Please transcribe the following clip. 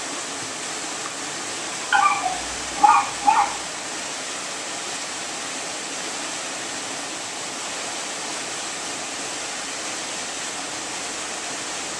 (no speech)